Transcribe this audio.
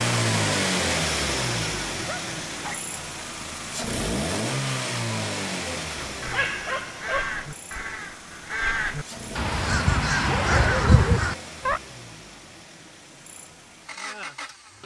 (no speech)